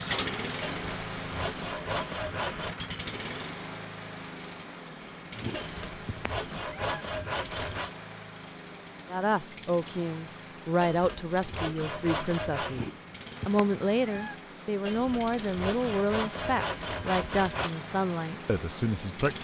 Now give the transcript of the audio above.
Let us, O king, ride out to rescue your 3 princesses." A moment later, they were no more than little whirling specks, like dust in the sunlight. As soon as his